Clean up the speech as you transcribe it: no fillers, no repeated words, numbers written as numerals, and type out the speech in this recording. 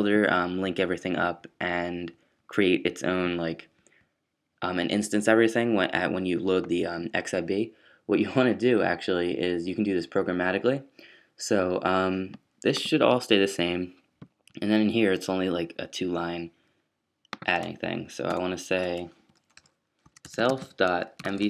link everything up and create its own an instance everything when you load the XIB. What you want to do actually is you can do this programmatically. So this should all stay the same, and then in here it's only like a 2-line adding thing. So I want to say self.mvc